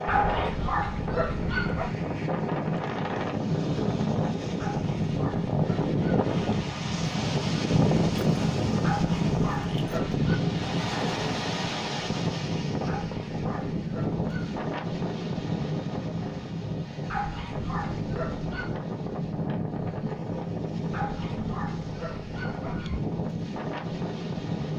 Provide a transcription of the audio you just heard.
(no speech)